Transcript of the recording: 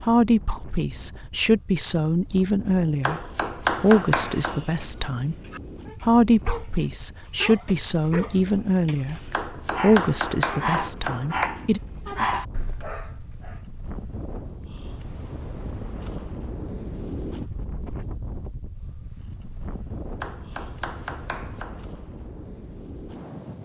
Hardy poppies should be sown even earlier. August is the best time. Hardy poppies should be sown even earlier. August is the best time.